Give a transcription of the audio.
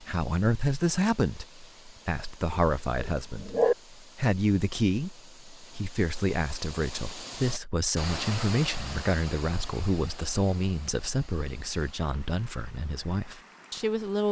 "How on earth has this happened?" asked the horrified husband. "Had you the key?" he fiercely asked of Rachel. This was so much information regarding the rascal who was the sole means of separating Sir John Dunfern and his wife. She was a little